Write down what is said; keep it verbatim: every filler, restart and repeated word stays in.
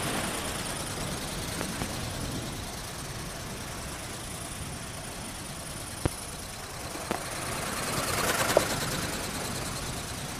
(no speech)